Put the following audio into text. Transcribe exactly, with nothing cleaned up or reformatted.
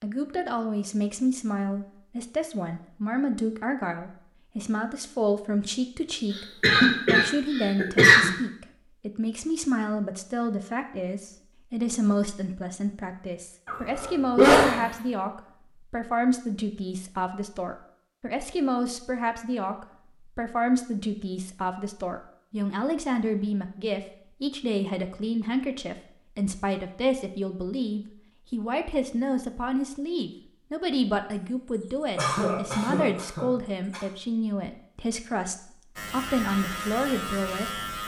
A goop that always makes me smile is this one, Marmaduke Argyle. His mouth is full from cheek to cheek, why should he then attempt to speak? It makes me smile, but still the fact is, it is a most unpleasant practice. For Eskimos, perhaps the auk performs the duties of the stork. For Eskimos, perhaps the auk performs the duties of the stork. Young Alexander B. McGiff each day had a clean handkerchief. In spite of this, if you'll believe, he wiped his nose upon his sleeve. Nobody but a goop would do it. His mother'd scold him if she knew it. His crust, often on the floor he'd throw it,